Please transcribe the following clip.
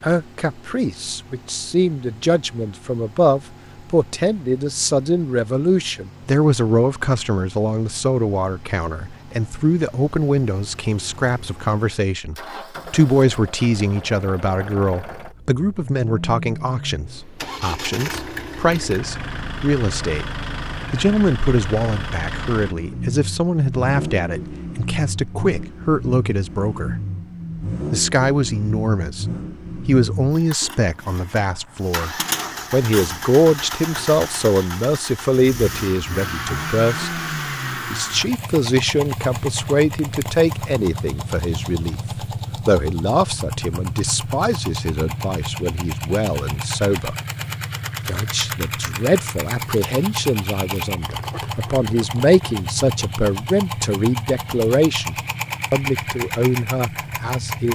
Her caprice, which seemed a judgment from above, portended a sudden revolution. There was a row of customers along the soda water counter, and through the open windows came scraps of conversation. 2 boys were teasing each other about a girl. A group of men were talking auctions, options, prices, real estate. The gentleman put his wallet back hurriedly, as if someone had laughed at it, and cast a quick, hurt look at his broker. The sky was enormous. He was only a speck on the vast floor. When he has gorged himself so unmercifully that he is ready to burst, his chief physician can persuade him to take anything for his relief, though he laughs at him and despises his advice when he is well and sober. Judge the dreadful apprehensions I was under upon his making such a peremptory declaration, public to own her as his